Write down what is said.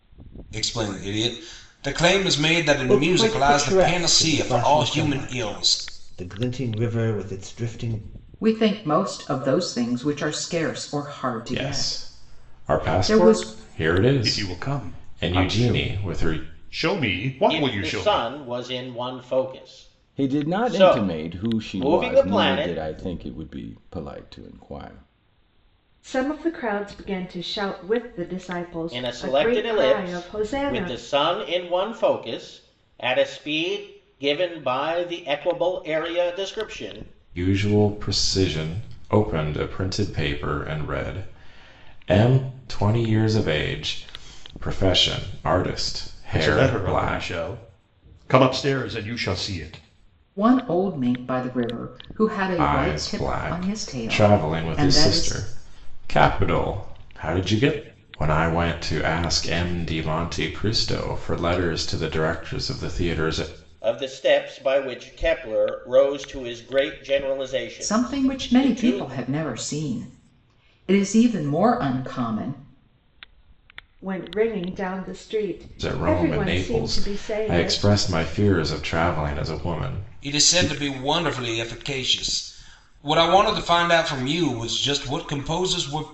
explained the idiot. The claim is made that in music lies the panacea for all human ills. The glinting river with its drifting... We think most of those things which are scarce or hard to get. Our passport, here it is. If you will come. And Eugenie with her... Show me. What will you show me? The sun was in one focus. He did not intimate who she was, nor did I think it would be polite to inquire. Some of the crowds began to shout with the disciples in a selected ellipse of Hosanna, with the sun in one focus, at a speed given by the equable area description. Usual precision opened a printed paper and read, M, 20 years of age, profession, artist, hair black. Come upstairs and you shall see it. One old mink by the river, who had a white tip on his tail, traveling with his sister. Capital. How did you get it? When I went to ask M. de Monte Cristo for letters to the directors of the theaters of the steps by which Kepler rose to his great generalization. Something which many people have never seen. It is even more uncommon. Went ringing down the street. At Rome and Naples, I expressed my fears of traveling as a woman. It is said to be wonderfully efficacious. What I wanted to find out from you was just what composers were